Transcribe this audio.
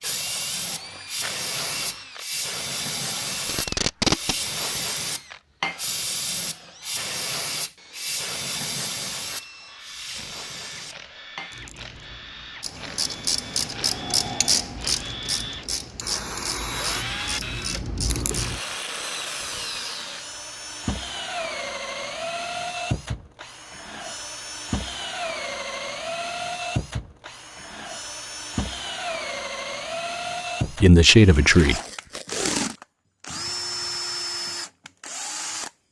In the shade of a tree.